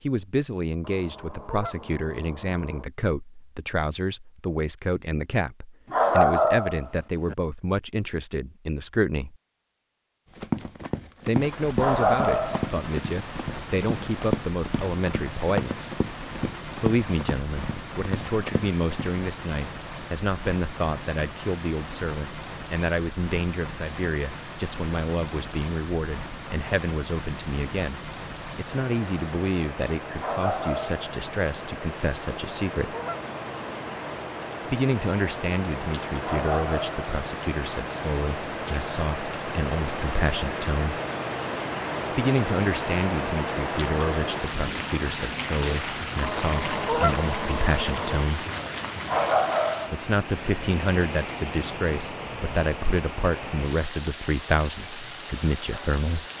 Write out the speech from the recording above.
He was busily engaged with the prosecutor in examining the coat, the trousers, the waistcoat, and the cap, and it was evident that they were both much interested in the scrutiny. "They make no bones about it," thought Mitya. "They don't keep up the most elementary politeness. Believe me, gentlemen, what has tortured me most during this night has not been the thought that I'd killed the old servant, and that I was in danger of Siberia just when my love was being rewarded and heaven was open to me again. It's not easy to believe that it could cost you such distress to confess such a secret." "Beginning to understand you, Dmitri Fyodorovitch," the prosecutor said slowly, in a soft and almost compassionate tone. "Beginning to understand you, Dmitri Fyodorovitch," the prosecutor said slowly, in a soft and almost compassionate tone. "It's not the 1,500 that's the disgrace, but that I put it apart from the rest of the 3,000, said Mitya firmly.